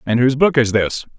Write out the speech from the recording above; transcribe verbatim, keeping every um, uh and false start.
And whose book is this?